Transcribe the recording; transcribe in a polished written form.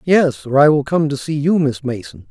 "Yes, or I will come to see you, Miss Mason."